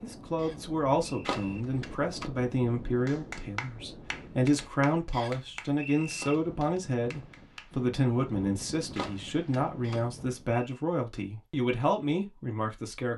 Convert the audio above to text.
His clothes were also cleaned and pressed by the imperial tailors, and his crown polished and again sewed upon his head, for the Tin Woodman insisted he should not renounce this badge of royalty. "You would help me," remarked the Scarecrow.